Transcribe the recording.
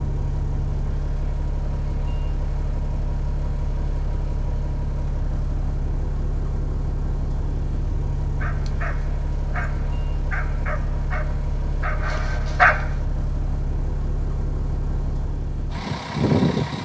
(no speech)